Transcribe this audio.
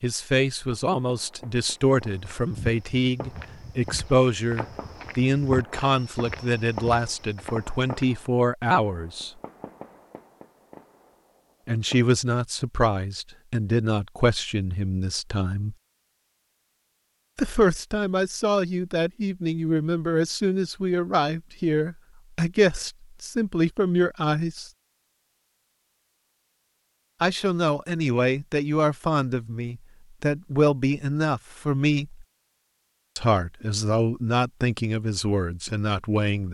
His face was almost distorted from fatigue, exposure, the inward conflict that had lasted for 24 hours. And she was not surprised and did not question him this time. "The first time I saw you that evening, you remember, as soon as we arrived here, I guessed simply from your eyes. I shall know, anyway, that you are fond of me. That will be enough for me." His heart, as though not thinking of his words and not weighing them.